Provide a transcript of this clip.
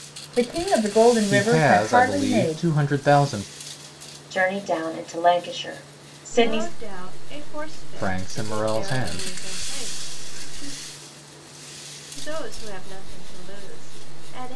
The king of the Golden River has hardly made 200,000. Journey down into Lancashire. Sydney's Frank's in Morel's hand. Those who have nothing to lose.